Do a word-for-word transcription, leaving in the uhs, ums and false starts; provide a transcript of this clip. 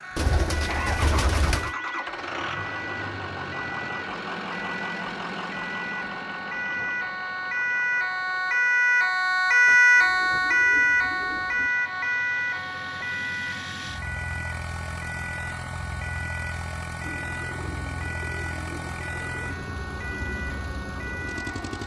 (no speech)